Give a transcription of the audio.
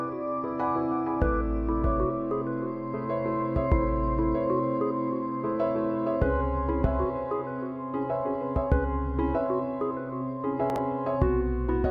(no speech)